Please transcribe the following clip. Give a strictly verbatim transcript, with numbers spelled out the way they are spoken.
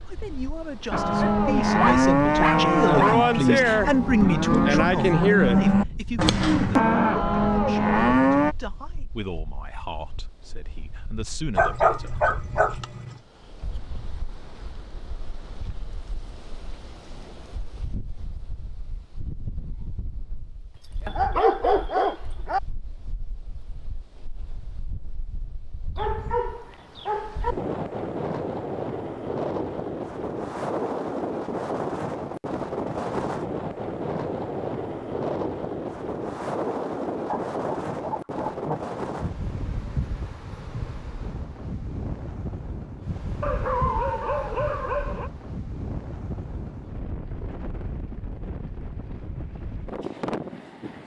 I mean, you are a justice of peace, and I send me to jail, everyone's please, here, and bring me to a and I can hear it. If you can die. With all my heart, said he, and the sooner the better.